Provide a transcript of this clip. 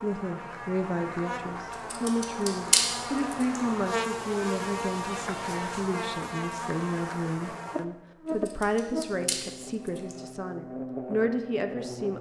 Revive your truth. How much room? Could it please you much if you were never again to seek your pollution in the stone of room? For the pride of his race kept secret his dishonor, nor did he ever seem